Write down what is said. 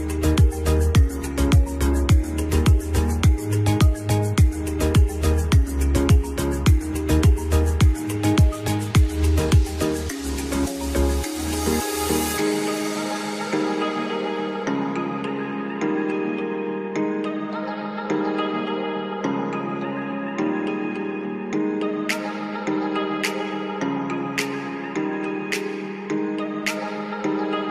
(no speech)